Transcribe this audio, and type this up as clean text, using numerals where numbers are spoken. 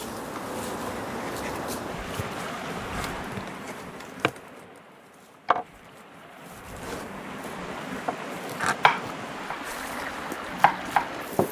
(no speech)